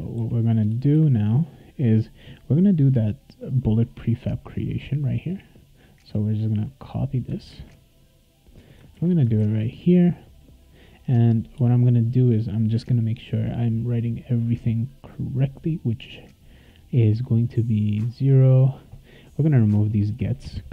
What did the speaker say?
What we're going to do now is we're going to do that bullet prefab creation right here. So we're just going to copy this. I'm going to do it right here. And what I'm going to do is I'm just going to make sure I'm writing everything correctly, which is going to be 0. We're going to remove these gets